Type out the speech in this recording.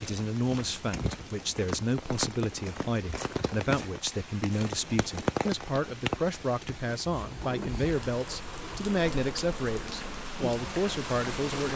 It is an enormous fact which there is no possibility of hiding, and about which there can be no disputing. As part of the crushed rock to pass on, by conveyor belts, to the magnetic separators, while the coarser particles were